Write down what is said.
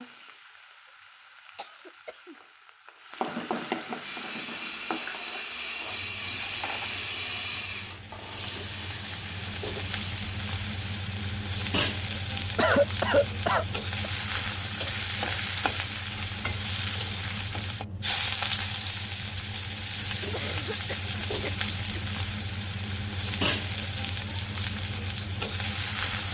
(no speech)